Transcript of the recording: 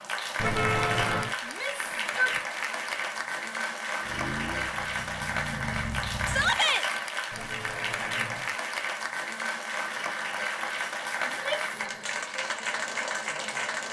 (no speech)